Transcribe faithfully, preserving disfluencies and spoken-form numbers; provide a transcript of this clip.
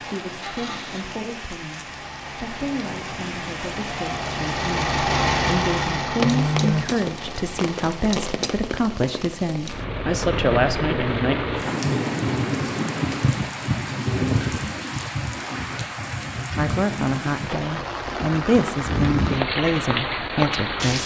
She was stiff and full-tongued, tucking light bundles of his work to his knees, and gave him coolness and courage to see how best he could accomplish his end. I slept here last night and the night before. Hard work on a hot day, and this is indeed lazy, answered Chris.